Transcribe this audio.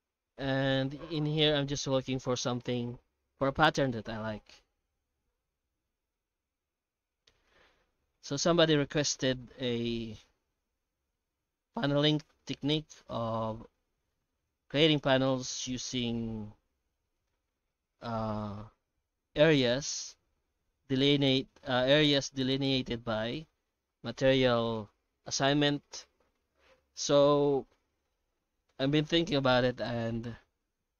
And in here, I'm just looking for something, for a pattern that I like. So somebody requested a paneling technique of creating panels using areas delineated by material assignment. So I've been thinking about it, and